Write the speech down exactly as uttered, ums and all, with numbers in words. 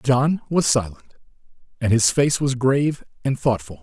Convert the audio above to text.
John was silent, and his face was grave and thoughtful.